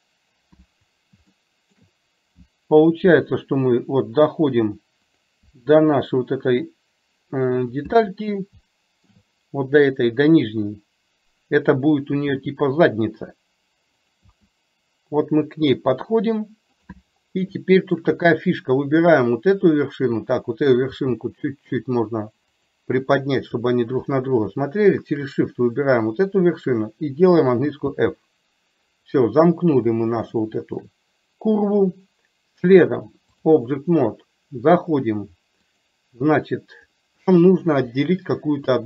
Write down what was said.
Получается, что мы вот доходим до нашей вот этой детальки, вот до этой, до нижней. Это будет у нее типа задница. Вот мы к ней подходим. И теперь тут такая фишка. Выбираем вот эту вершину. Так, вот эту вершинку чуть-чуть можно приподнять, чтобы они друг на друга смотрели. Через Shift выбираем вот эту вершину и делаем английскую F. Все, замкнули мы нашу вот эту курву. Следом Object Mode. Заходим. Значит, нам нужно отделить какую-то